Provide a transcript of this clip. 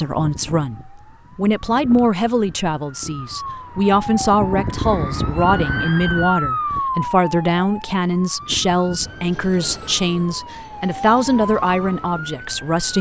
on its run. When it plied more heavily traveled seas, we often saw wrecked hulls rotting in mid-water, and farther down, cannons, shells, anchors, chains, and 1,000 other iron objects rusting